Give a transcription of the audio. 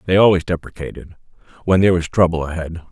They always deprecated when there was trouble ahead.